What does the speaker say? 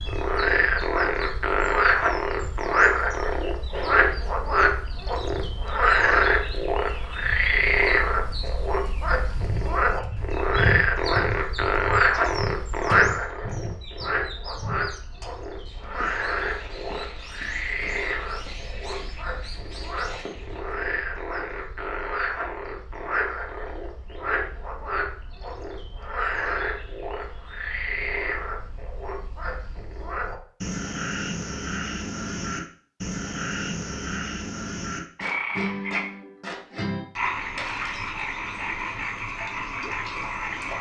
(no speech)